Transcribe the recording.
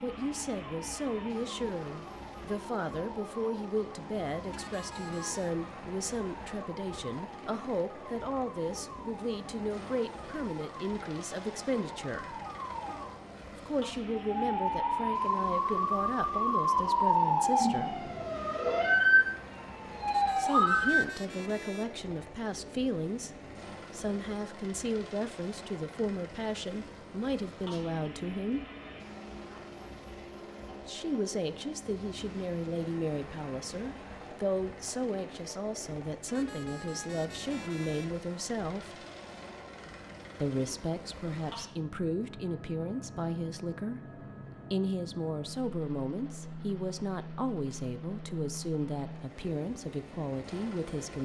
What you said was so reassuring. The father, before he went to bed, expressed to his son, with some trepidation, a hope that all this would lead to no great permanent increase of expenditure. Of course, you will remember that Frank and I have been brought up almost as brother and sister. Some hint of a recollection of past feelings, some half-concealed reference to the former passion might have been allowed to him. She was anxious that he should marry Lady Mary Palliser, though so anxious also that something of his love should remain with herself. The respects perhaps improved in appearance by his liquor. In his more sober moments, he was not always able to assume that appearance of equality with his